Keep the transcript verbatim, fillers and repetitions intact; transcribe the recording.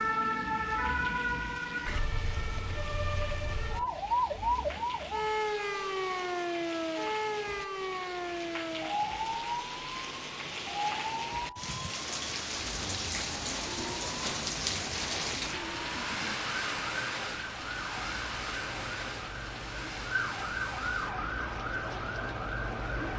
(no speech)